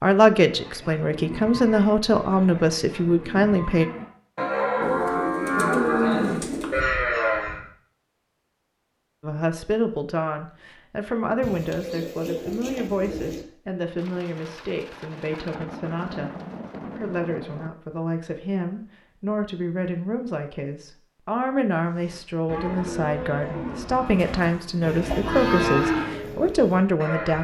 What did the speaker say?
Our luggage, explained Ricky, comes in the hotel omnibus if you would kindly pay. A hospitable dawn, and from other windows there floated familiar voices and the familiar mistakes in the Beethoven sonata. Her letters were not for the likes of him, nor to be read in rooms like his. Arm in arm they strolled in the side garden, stopping at times to notice the crocuses, or to wonder when the